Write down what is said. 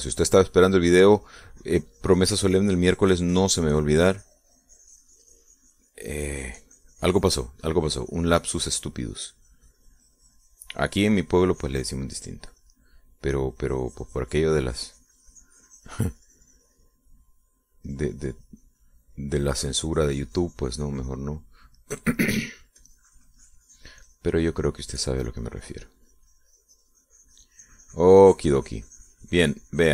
Si usted estaba esperando el video Promesa Solemne el miércoles, no se me va a olvidar. Algo pasó. Un lapsus stupidus. Aquí en mi pueblo pues le decimos distinto. Pero por aquello de las... de la censura de YouTube, pues no, mejor no. Pero yo creo que usted sabe a lo que me refiero. Okidoki. Bien, vean.